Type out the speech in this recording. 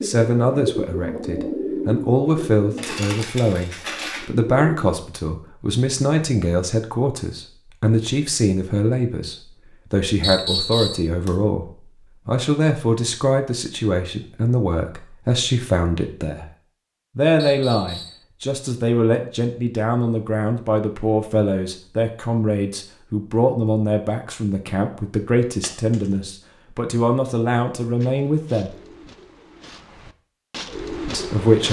7 others were erected, and all were filled to overflowing. But the Barrack Hospital was Miss Nightingale's headquarters, and the chief scene of her labours, though she had authority over all. I shall therefore describe the situation and the work as she found it there. There they lie, just as they were let gently down on the ground by the poor fellows, their comrades, who brought them on their backs from the camp with the greatest tenderness, but who are not allowed to remain with them, of which